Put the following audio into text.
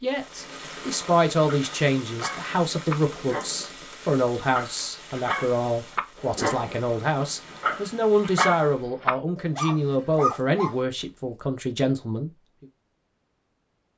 Yet, despite all these changes, the house of the Rookwoods, for an old house, and after all, what is like an old house, was no undesirable or uncongenial abode for any worshipful country gentleman.